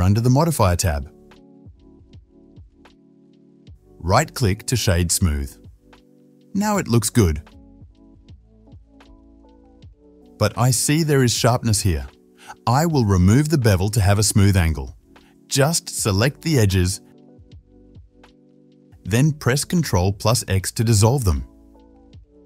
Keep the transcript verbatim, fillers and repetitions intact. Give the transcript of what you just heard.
under the Modifier tab. Right-click to shade smooth. Now it looks good. But I see there is sharpness here. I will remove the bevel to have a smooth angle. Just select the edges, then press control plus X to dissolve them.